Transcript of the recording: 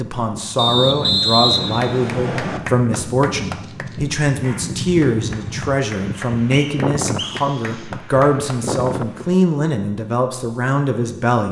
upon sorrow and draws a livelihood from misfortune. He transmutes tears into treasure, and from nakedness and hunger garbs himself in clean linen and develops the round of his belly